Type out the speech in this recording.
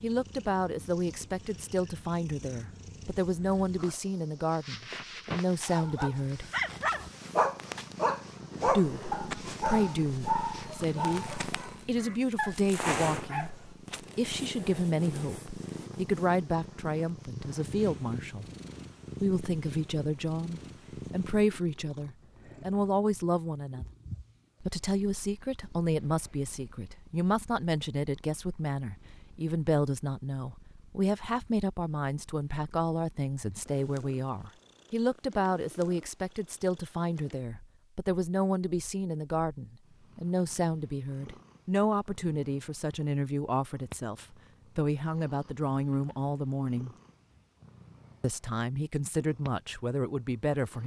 He looked about as though he expected still to find her there, but there was no one to be seen in the garden, and no sound to be heard. "Do, pray do," said he. "It is a beautiful day for walking." If she should give him any hope, he could ride back triumphant as a field marshal. "We will think of each other, John, and pray for each other, and we'll always love one another. But to tell you a secret, only it must be a secret. You must not mention it at Guestwick Manor. Even Belle does not know. We have half made up our minds to unpack all our things and stay where we are." He looked about as though he expected still to find her there, but there was no one to be seen in the garden, and no sound to be heard. No opportunity for such an interview offered itself, though he hung about the drawing room all the morning. This time he considered much whether it would be better for him